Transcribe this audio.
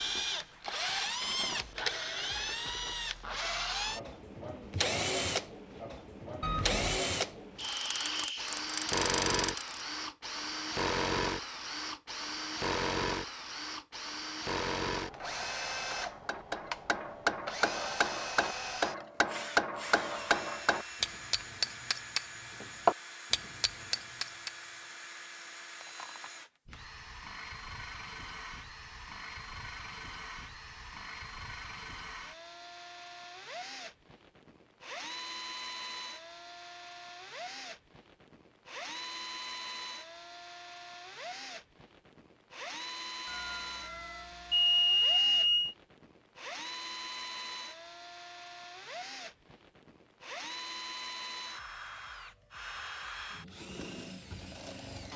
(no speech)